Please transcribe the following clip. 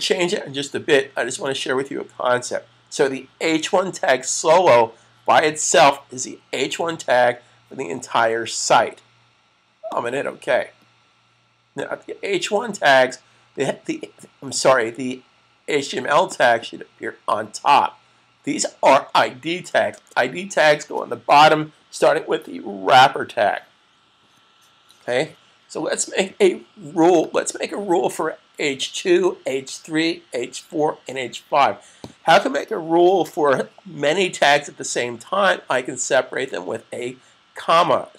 change it in just a bit, I just want to share with you a concept. So the H1 tag solo by itself is the H1 tag for the entire site. I'm going to hit OK. Now the H1 tags, the HTML tag should appear on top. These are ID tags. ID tags go on the bottom, starting with the wrapper tag. Okay, so let's make a rule. Let's make a rule for H2, H3, H4, and H5. How can I make a rule for many tags at the same time? I can separate them with a comma.